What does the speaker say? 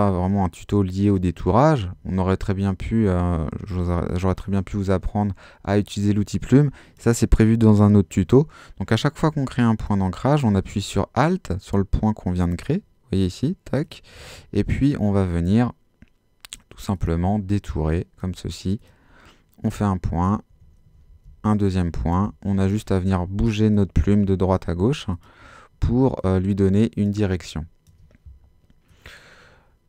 vraiment un tuto lié au détourage. On aurait très bien pu, j'aurais très bien pu vous apprendre à utiliser l'outil plume. Ça, c'est prévu dans un autre tuto. Donc à chaque fois qu'on crée un point d'ancrage, on appuie sur Alt, sur le point qu'on vient de créer. Vous voyez ici, tac. Et puis on va venir tout simplement détourer comme ceci. On fait un point, un deuxième point. On a juste à venir bouger notre plume de droite à gauche pour lui donner une direction.